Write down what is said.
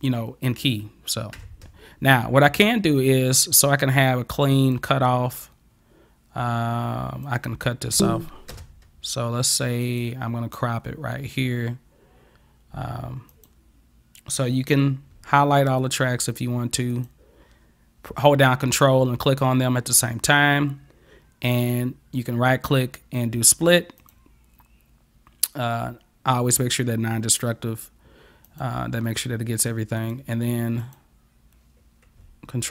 in key. So now what I can do is, so I can have a clean cut off. I can cut this off. So let's say I'm going to crop it right here. So you can highlight all the tracks if you want to. Hold down Control and click on them at the same time. And you can right click and do split. I always make sure that non-destructive, that makes sure that it gets everything. And then